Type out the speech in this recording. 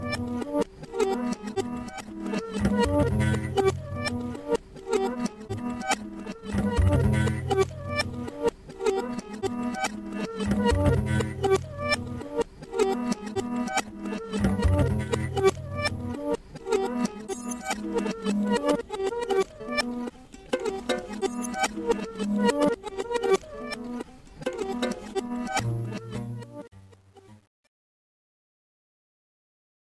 (no speech)